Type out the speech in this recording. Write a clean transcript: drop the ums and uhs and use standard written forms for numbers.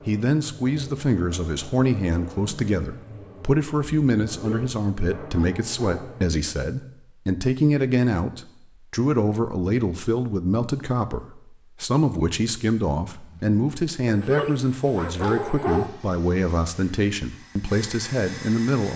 He then squeezed the fingers of his horny hand close together, put it for a few minutes under his armpit to make it sweat, as he said, and taking it again out, drew it over a ladle filled with melted copper, some of which he skimmed off, and moved his hand backwards and forwards very quickly by way of ostentation, and placed his head in the middle